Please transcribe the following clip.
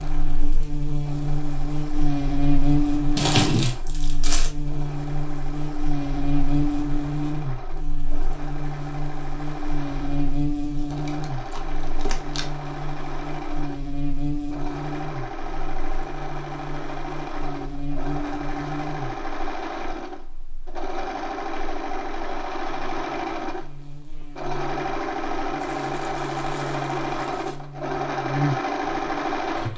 (no speech)